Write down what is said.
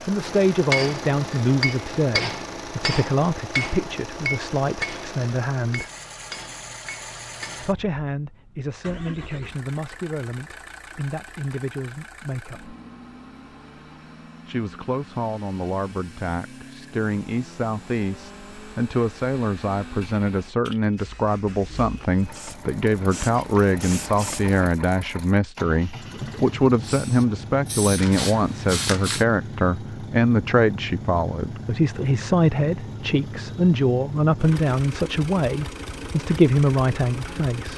From the stage of old down to the movies of today, the typical artist is pictured with a slight, slender hand. Such a hand is a certain indication of the muscular element in that individual's makeup. She was close-hauled on the larboard tack, steering east-southeast, and to a sailor's eye presented a certain indescribable something that gave her taut rig and saucy air a dash of mystery, which would have set him to speculating at once as to her character and the trade she followed. But his side head, cheeks and jaw run up and down in such a way as to give him a right-angled face.